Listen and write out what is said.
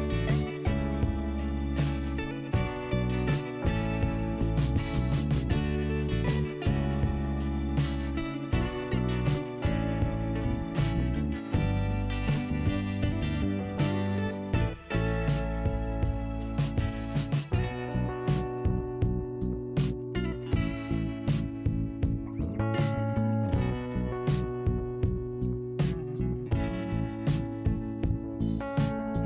(no speech)